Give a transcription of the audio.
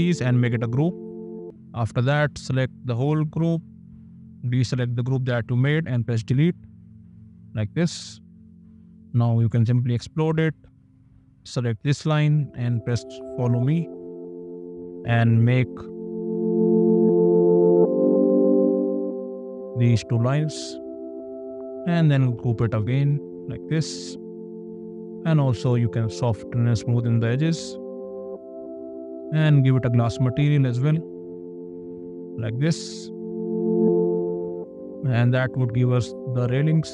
these and make it a group. After that, select the whole group, deselect the group that you made and press delete like this. Now you can simply explode it, select this line and press follow me and make these two lines and then group it again like this. And also you can soften and smoothen the edges and give it a gloss material as well like this, and that would give us the railings.